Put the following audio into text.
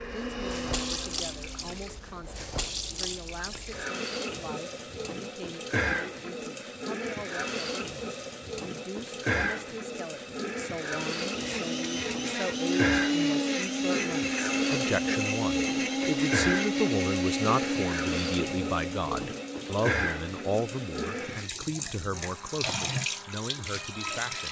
and Taylor were together almost constantly during the last 6 months of his life and became extremely intimate. How they all wept over him, reduced almost to a skeleton, so wan, so weak, so aged in those few short months. Objection 1. It would seem that the woman was not formed immediately by God. Love woman all the more, and cleave to her more closely, knowing her to be fashioned